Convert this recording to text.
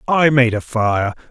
I made a fire.